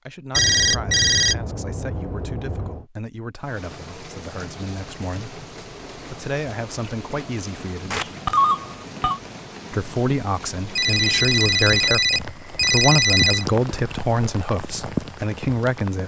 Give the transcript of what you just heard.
"I should not be surprised if the tasks I set you were too difficult, and that you were tired of them," said the herdsman next morning. "But today I have something quite easy for you to do. After 40 oxen, and be sure you are very careful, for one of them has gold-tipped horns and hoofs, and the king reckons it